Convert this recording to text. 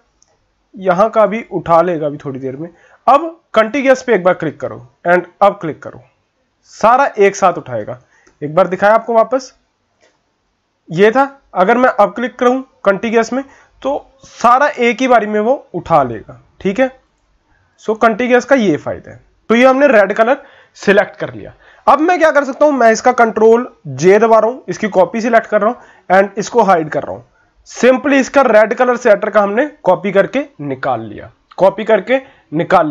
यहां का भी उठा लेगा अभी थोड़ी देर में। अब कंटिन्यूअस पे एक बार क्लिक करो एंड अब क्लिक करो, सारा एक साथ उठाएगा। एक बार दिखाया आपको वापस, ये था। अगर मैं अब क्लिक करूं कंटिन्यूअस में तो सारा एक ही बारी में वो उठा लेगा, ठीक है। सो कंटिन्यूअस का ये फायदा है। तो ये हमने रेड कलर सिलेक्ट कर लिया। अब मैं क्या कर सकता हूं, मैं इसका कंट्रोल जे दबा रहा हूं, इसकी कॉपी सिलेक्ट कर रहा हूं एंड इसको हाइड कर रहा हूं। सिंपली इसका रेड कलर सेटर का हमने कॉपी करके निकाल लिया,